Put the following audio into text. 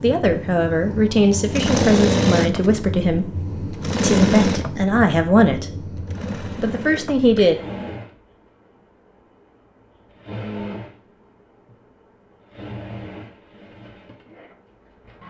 The other, however, retained sufficient presence of mind to whisper to him, "'Tis a bet, and I have won it." But the first thing he did